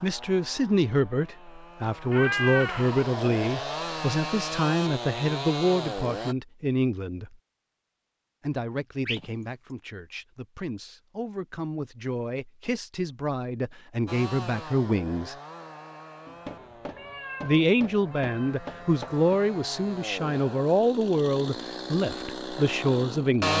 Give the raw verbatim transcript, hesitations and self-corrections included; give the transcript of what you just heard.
Mister Sidney Herbert, afterwards Lord Herbert of Lea, was at this time at the head of the War Department in England. And directly they came back from church, the Prince, overcome with joy, kissed his bride and gave her back her wings. The angel band, whose glory was soon to shine over all the world, left the shores of England.